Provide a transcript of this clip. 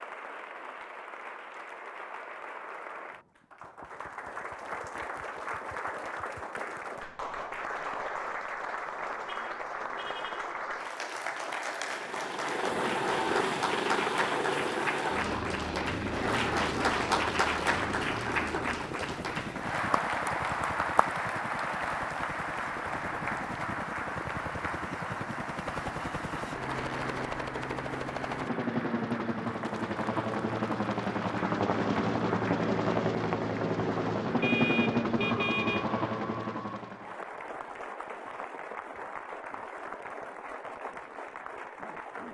(no speech)